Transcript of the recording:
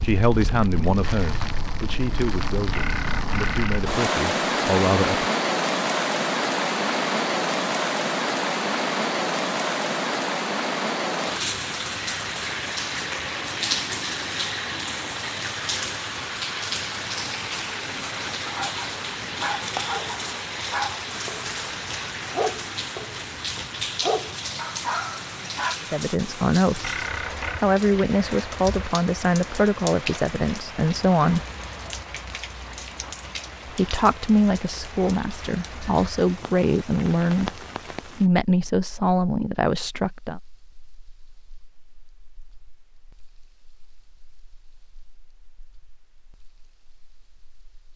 She held his hand in one of hers, but she too was frozen, and the two made a pretty, or rather a evidence on oath. How every witness was called upon to sign the protocol of his evidence, and so on. He talked to me like a schoolmaster, all so grave and learned. He met me so solemnly that I was struck dumb.